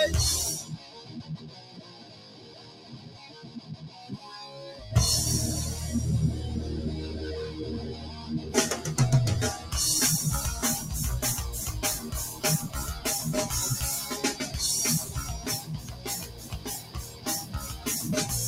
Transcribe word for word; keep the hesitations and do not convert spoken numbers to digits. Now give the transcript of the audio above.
(no speech)